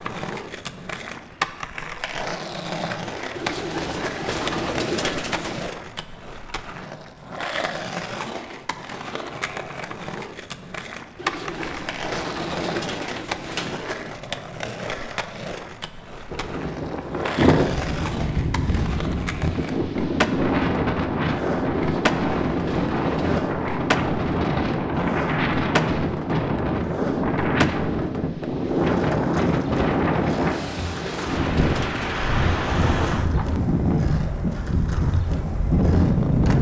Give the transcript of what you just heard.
(no speech)